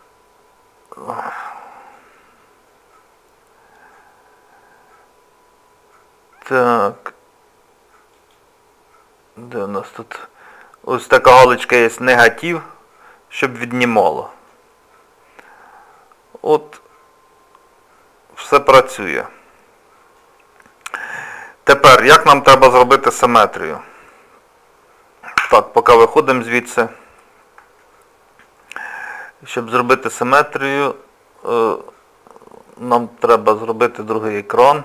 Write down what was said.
Так. Де у нас тут? Ось така галочка є негатив, щоб віднімало. От. Все працює. Тепер, як нам треба зробити симетрію? Так, поки виходимо звідси. Щоб зробити симетрію, нам треба зробити другий екран.